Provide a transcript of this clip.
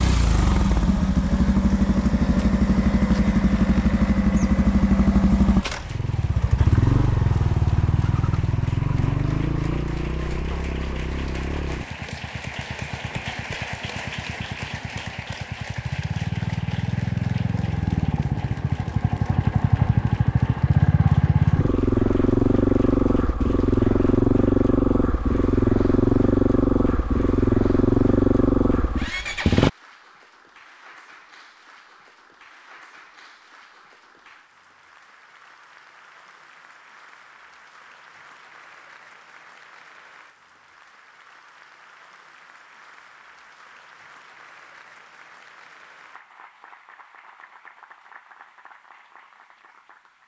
(no speech)